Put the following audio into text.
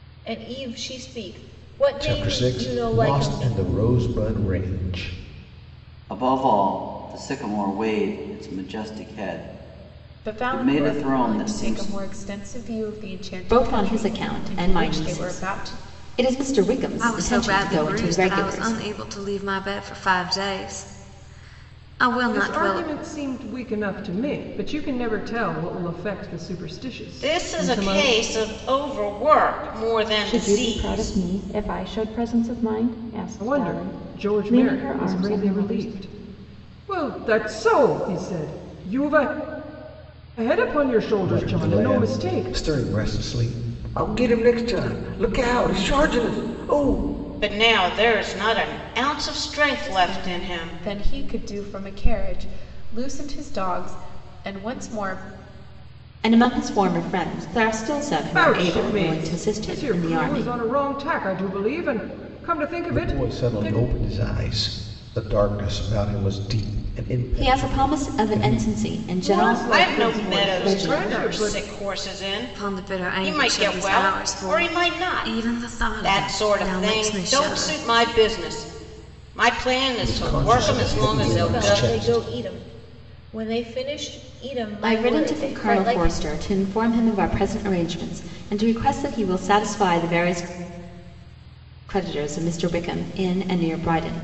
And Eve, she speak. What name Chapter 6, you know like Lost in the Rosebud Range. Above all, the sycamore waved its majestic head. But it made a throne that seemed to take a more extensive view of the enchanted both on his account and my niece's. It is Mr. Wickham's intention to go into regulars. I was unable to leave my bed for 5 days. I will not dwell. This argument seemed weak enough to me, but you can never tell what will affect the superstitious. This is a case of overwork more than disease. Should you be proud of me if I showed presence of mind? Asked Sally. I wonder. George Merrick was greatly relieved. Well, that's so, he said. You've a head upon your shoulders, John, and no mistake. Stirring restlessly. I'll get him next time. Look out, he's charging us. Oh! But now there is not an ounce of strength left in him. Than he could do from a carriage, loosened his dogs, and once more. And among his former friends, there are still some who are able and willing to assist him in the army. He was on a wrong tack, I do believe, and come to think of it. The boy suddenly opened his eyes. The darkness about him was deep and impenetrable. He has a promise of an ensigncy and general. I have no meadows to put sick horses in. Upon the bitter he might get well, or he might not. Even the thought that sort of thing don't suit my business. My plan is to work them as long as they'll go eat them. When they finish, eat them. I've written to Colonel Forster to inform him of our present arrangements and to request that he will satisfy the various creditors of Mr. Wickham in and near Brighton.